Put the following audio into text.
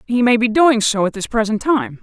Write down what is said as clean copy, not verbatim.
he may be doing so at this present time.